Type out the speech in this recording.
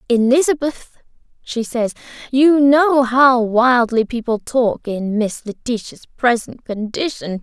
"Elizabeth," she says, "you know how wildly people talk in Miss Letitia's present condition.